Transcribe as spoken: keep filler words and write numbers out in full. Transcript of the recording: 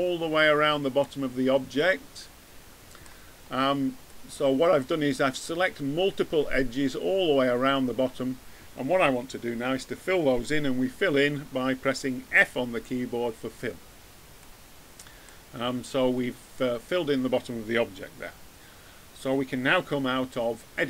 all the way around the bottom of the object. Um, so what I've done is I've selected multiple edges all the way around the bottom, and what I want to do now is to fill those in, and we fill in by pressing F on the keyboard for fill. Um, so we've uh, filled in the bottom of the object there. So we can now come out of Edit